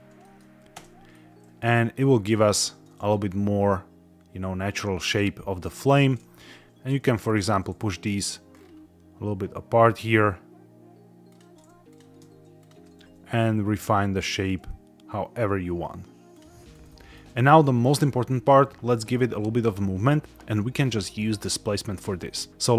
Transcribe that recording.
And it will give us a little bit more, natural shape of the flame. And you can, for example, push these a little bit apart here and refine the shape however you want. And now the most important part, let's give it a little bit of movement, and we can just use displacement for this. So